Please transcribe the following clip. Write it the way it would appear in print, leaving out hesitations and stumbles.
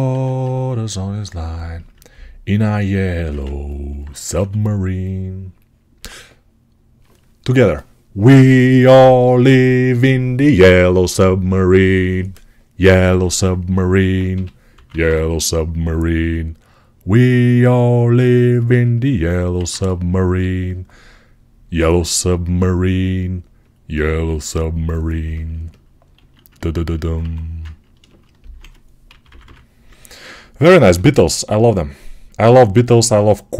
Waters on his line in a yellow submarine. Together. We all live in the yellow submarine. Yellow submarine. Yellow submarine. We all live in the yellow submarine. Yellow submarine. Yellow submarine. Da-da-da-dum. Very nice. Beatles. I love them. I love Beatles. I love